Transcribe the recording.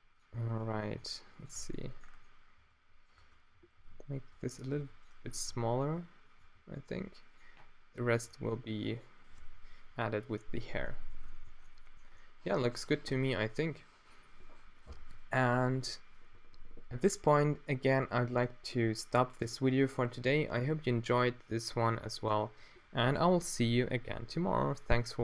All right, let's see. Make this a little bit smaller, I think. The rest will be added with the hair. Yeah, looks good to me, I think. And at this point, again, I'd like to stop this video for today. I hope you enjoyed this one as well, and I will see you again tomorrow. Thanks for